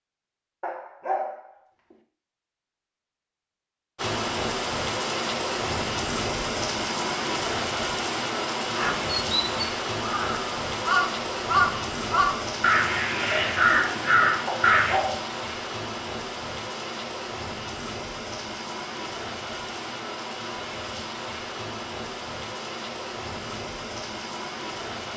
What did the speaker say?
(no speech)